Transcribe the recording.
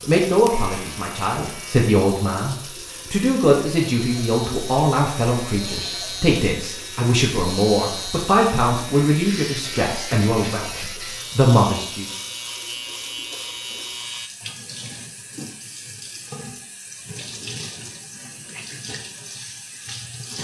"Make no apologies, my child," said the old man. "To do good is a duty we owe to all our fellow creatures. Take this. I wish it were more, but £5 will relieve your distress, and you are welcome." The modest youth.